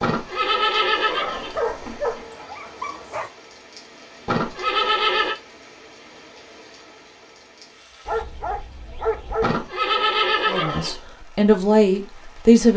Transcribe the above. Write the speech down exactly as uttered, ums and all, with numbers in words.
And of late, these have